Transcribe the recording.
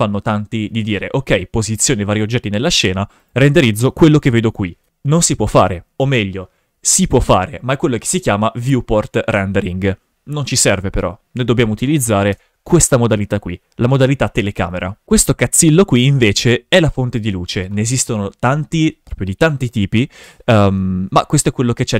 fanno tanti di dire ok, posiziono i vari oggetti nella scena, renderizzo quello che vedo qui. Non si può fare, o meglio, si può fare, ma è quello che si chiama viewport rendering. Non ci serve però, noi dobbiamo utilizzare questa modalità qui, la modalità telecamera. Questo cazzillo qui invece è la fonte di luce, ne esistono tanti, proprio di tanti tipi, ma questo è quello che c'è